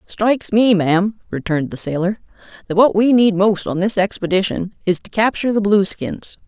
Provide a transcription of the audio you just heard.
"Strikes me, ma'am," returned the sailor, "that what we need most on this expedition is to capture the Blueskins.